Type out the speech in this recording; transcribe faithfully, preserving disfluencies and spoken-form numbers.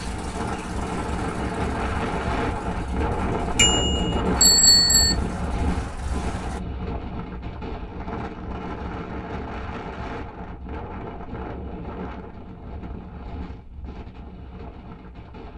(no speech)